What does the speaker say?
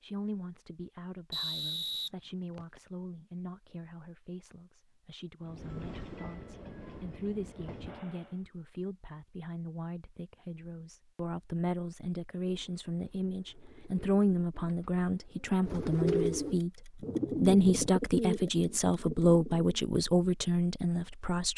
She only wants to be out of the high road, that she may walk slowly and not care how her face looks as she dwells on light thoughts. And through this gate she can get into a field path behind the wide, thick hedgerows. He tore off the medals and decorations from the image, and throwing them upon the ground, he trampled them under his feet. Then he struck the effigy itself a blow by which it was overturned and left prostrate.